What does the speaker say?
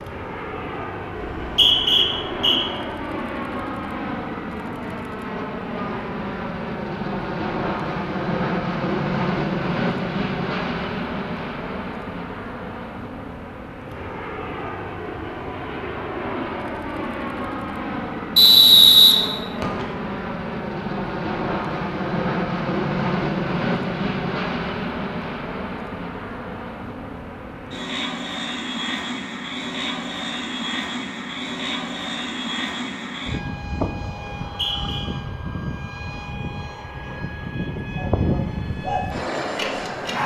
(no speech)